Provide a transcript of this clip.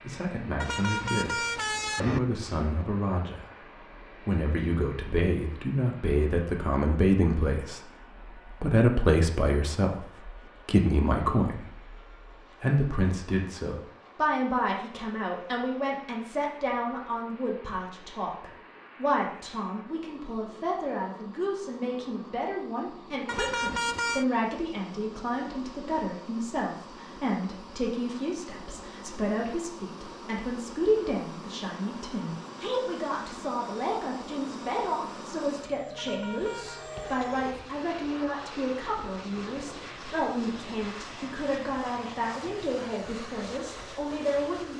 The second maxim is this: you are the son of a Raja. Whenever you go to bathe, do not bathe at the common bathing place, but at a place by yourself. Give me my coin. And the prince did so. By and by he came out, and we went and sat down on the woodpile to talk. Why, Tom, we can pull a feather out of a goose and make him a better one, and quicker. Then Raggedy Andy climbed into the gutter himself, and, taking a few steps, spread out his feet, and went scooting down the shiny tin. Ain't we got to saw the leg of Jim's bed off so as to get the chain loose? By right, I reckon we ought to be a couple of years. Well, we can't. We could have got out of that window here before this, only there wouldn't